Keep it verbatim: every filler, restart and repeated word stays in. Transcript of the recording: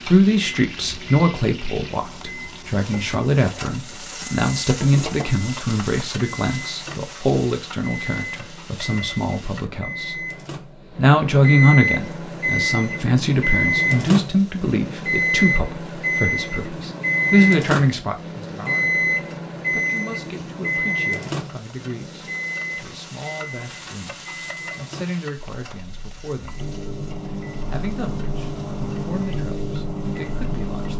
Through these streets Noah Claypole walked, dragging Charlotte after him, now stepping into the kennel to embrace at a glance the whole external character of some small public house, now jogging on again, as some fancied appearance induced him to believe it too public for his purpose. "This is a turning spot, Mister Bauer, but you must get to appreciate it by degrees." To a small vast room, and setting the required viands before them. Having done which, he informed the travelers that they could be lodged